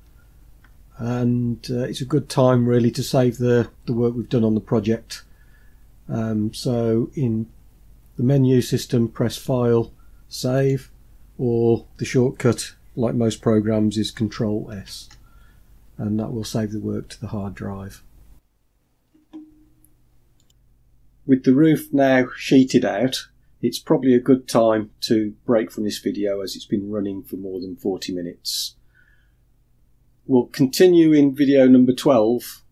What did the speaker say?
and it's a good time really to save the work we've done on the project. So in the menu system, press File, Save, or the shortcut, like most programs, is Control-S, and that will save the work to the hard drive. With the roof now sheeted out, it's probably a good time to break from this video, as it's been running for more than 40 minutes. We'll continue in video number 12